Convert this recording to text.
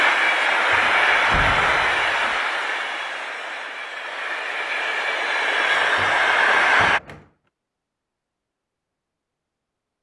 (no speech)